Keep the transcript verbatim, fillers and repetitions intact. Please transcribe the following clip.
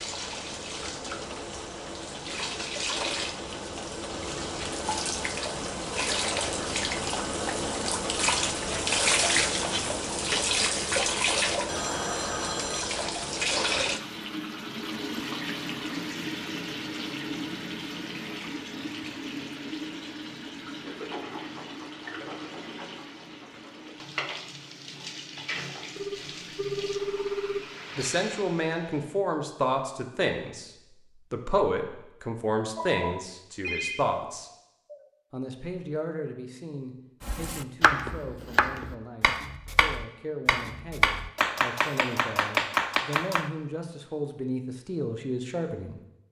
The sensual man conforms thoughts to things. The poet conforms things to his thoughts. On this paved yard are to be seen, pacing to and fro from morning till night, pale, careworn, and haggard, like so many fellows, the men whom justice holds beneath the steel she is sharpening.